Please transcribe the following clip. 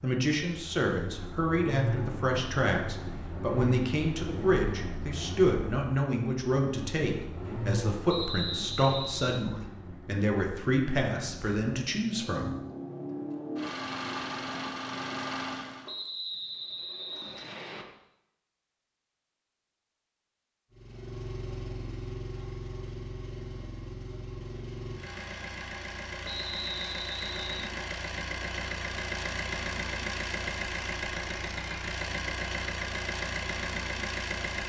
The magician's servants hurried after the fresh tracks, but when they came to the bridge they stood, not knowing which road to take, as the footprints stopped suddenly, and there were 3 paths for them to choose from.